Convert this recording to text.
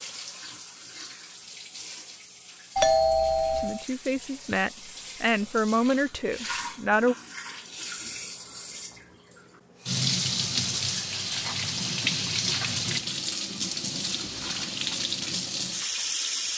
And the two faces met, and for a moment or two, not a